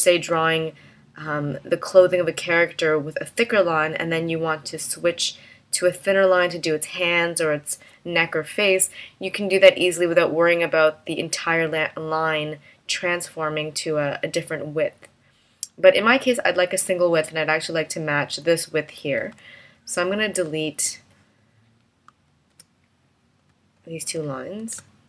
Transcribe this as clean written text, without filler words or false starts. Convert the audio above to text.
say drawing the clothing of a character with a thicker line, and then you want to switch to a thinner line to do its hands or its neck or face, you can do that easily without worrying about the entire line transforming to a different width. But in my case, I'd like a single width, and I'd actually like to match this width here. So I'm going to delete these two lines.